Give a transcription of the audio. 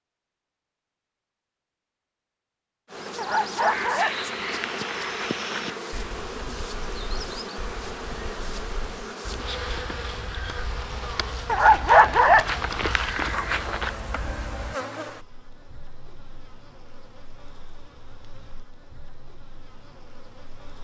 (no speech)